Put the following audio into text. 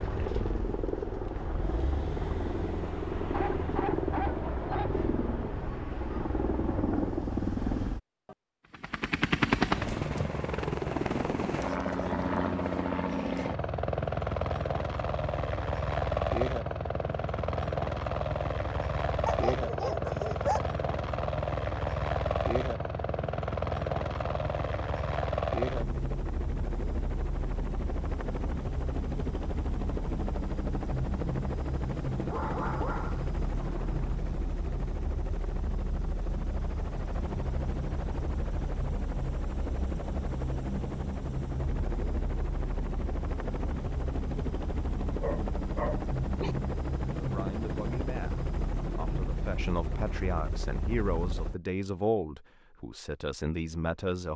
Of patriarchs and heroes of the days of old, who set us in these matters a